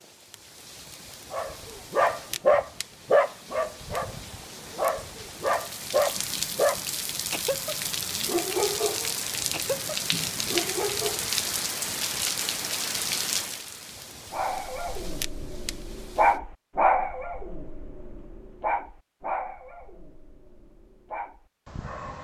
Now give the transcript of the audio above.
(no speech)